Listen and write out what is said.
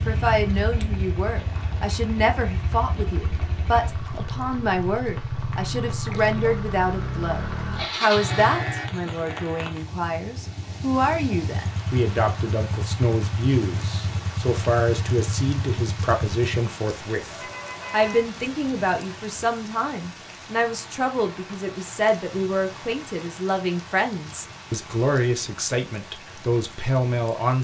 For if I had known who you were, I should never have fought with you. But, upon my word, I should have surrendered without a blow. How is that? My Lord Gawain inquires. Who are you, then? We adopted Uncle Snow's views, so far as to accede to his proposition forthwith. I have been thinking about you for some time, and I was troubled because it was said that we were acquainted as loving friends. It was glorious excitement, those pell-mell